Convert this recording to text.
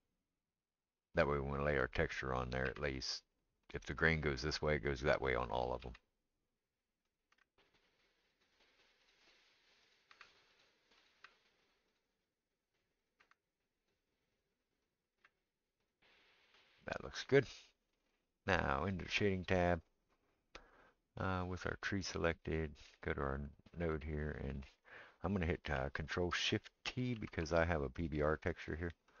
That way when we lay our texture on there, it lays, if the grain goes this way, it goes that way on all of them. That looks good. Now into the shading tab, with our tree selected, go to our node here, and I'm going to hit Control Shift T because I have a PBR texture here.